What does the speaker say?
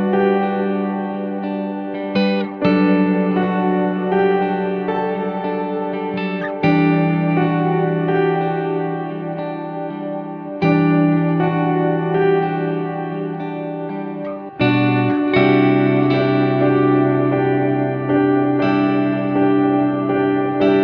(no speech)